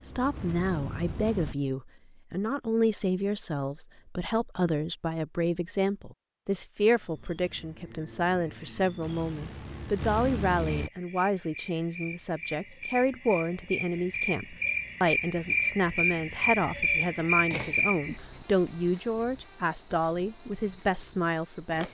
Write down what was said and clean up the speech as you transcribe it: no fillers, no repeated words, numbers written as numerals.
Stop now, I beg of you, and not only save yourselves, but help others by a brave example." This fearful prediction kept him silent for several moments, but Dolly rallied, and wisely changing the subject, carried war into the enemy's camp. "Fight and doesn't snap a man's head off if he has a mind of his own, don't you, George?" asked Dolly, with his best smile for Bess.